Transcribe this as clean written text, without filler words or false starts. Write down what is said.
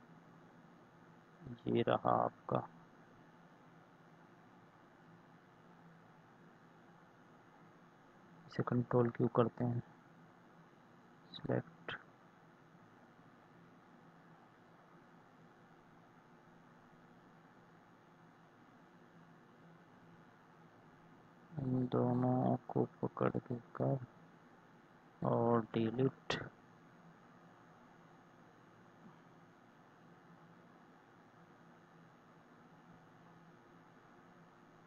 ये रहा आपका। इसे कंट्रोल क्यों करते हैं, सिलेक्ट, इन दोनों को पकड़ के कर और डिलीट।